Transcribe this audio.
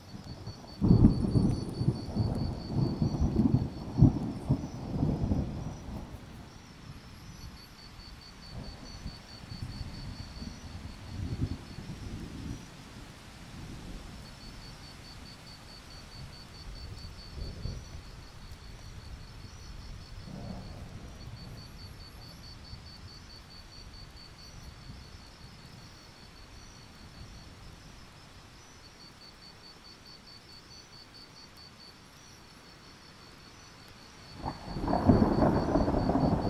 (no speech)